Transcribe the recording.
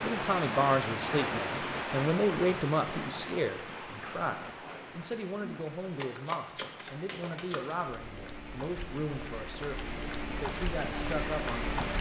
Little Tommy Barnes was sleeping, and when they waked him up, he was scared and cried, and said he wanted to go home to his mom, and didn't want to be a robber anymore. Most room for a servant, because he got stuck up on